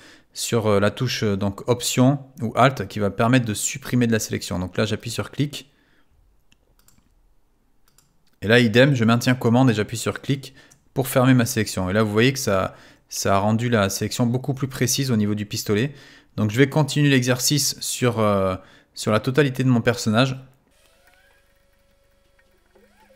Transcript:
sur la touche donc Option ou Alt qui va permettre de supprimer de la sélection. Donc là, j'appuie sur clic. Et là, idem, je maintiens commande et j'appuie sur clic pour fermer ma sélection. Et là, vous voyez que ça a rendu la sélection beaucoup plus précise au niveau du pistolet. Donc je vais continuer l'exercice sur la totalité de mon personnage.